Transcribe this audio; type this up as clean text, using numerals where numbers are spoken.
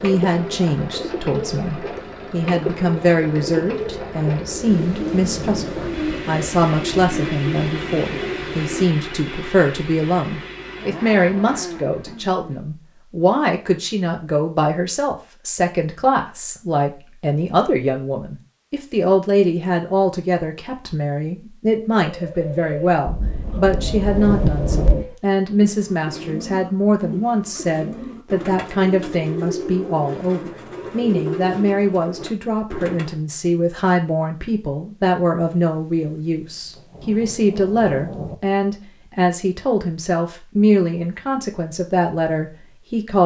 He had changed towards me. He had become very reserved and seemed mistrustful. I saw much less of him than before. He seemed to prefer to be alone. If Mary must go to Cheltenham, why could she not go by herself, second class, like any other young woman? If the old lady had altogether kept Mary, it might have been very well, but she had not done so, and Mrs. Masters had more than once said that that kind of thing must be all over, meaning that Mary was to drop her intimacy with high-born people that were of no real use. He received a letter, and, as he told himself, merely in consequence of that letter, he called